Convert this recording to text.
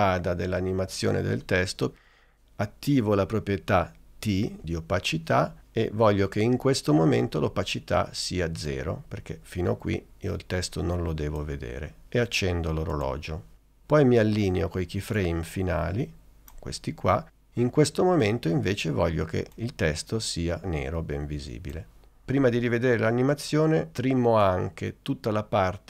dell'animazione del testo, attivo la proprietà T di opacità e voglio che in questo momento l'opacità sia 0, perché fino a qui io il testo non lo devo vedere, e accendo l'orologio. Poi mi allineo con i keyframe finali, questi qua. In questo momento invece voglio che il testo sia nero, ben visibile. Prima di rivedere l'animazione trimmo anche tutta la parte